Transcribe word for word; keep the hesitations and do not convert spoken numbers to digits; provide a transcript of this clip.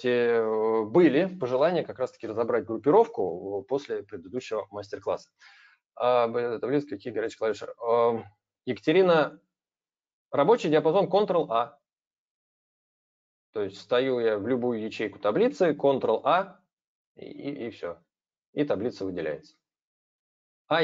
были пожелания как раз-таки разобрать группировку после предыдущего мастер-класса. Таблица какие горячие клавиши. Екатерина, рабочий диапазон контрол-А. То есть встаю я в любую ячейку таблицы, контрол-А, и, и, и все. И таблица выделяется.